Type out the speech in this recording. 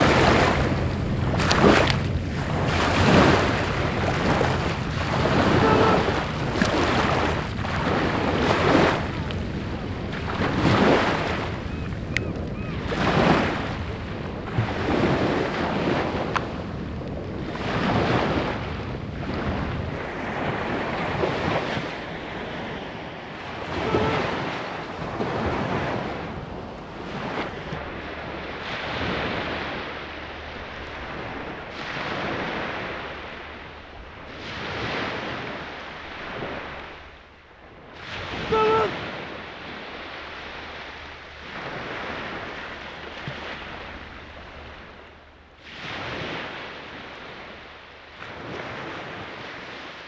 (no speech)